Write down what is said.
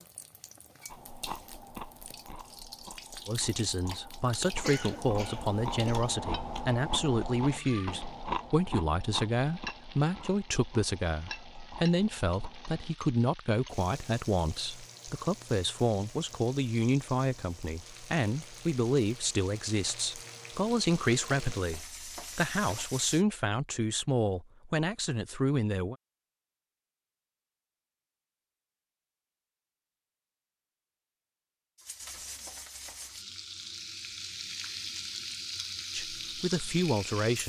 Citizens by such frequent calls upon their generosity and absolutely refuse. "Won't you light a cigar?" Markjoy took the cigar, and then felt that he could not go quite at once. The club first formed was called the Union Fire Company, and, we believe, still exists. Scholars increased rapidly. The house was soon found too small, when accident threw in their way. With a few alterations.